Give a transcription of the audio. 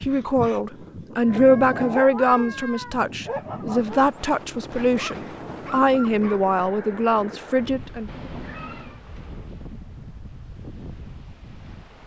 She recoiled, and drew back her very garments from his touch, as if that touch was pollution, eyeing him the while with a glance frigid and